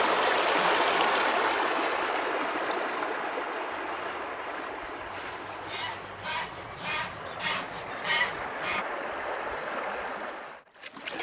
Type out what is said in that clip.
(no speech)